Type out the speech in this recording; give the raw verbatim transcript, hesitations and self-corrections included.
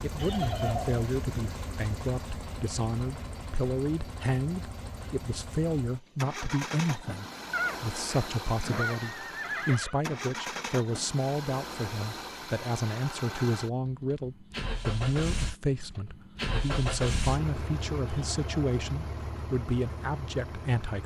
It wouldn't have been failure to be bankrupt, dishonored, pilloried, hanged. It was failure not to be anything, with such a possibility, in spite of which there was small doubt for him that as an answer to his long riddle, the mere effacement of even so fine a feature of his situation would be an abject antichrist.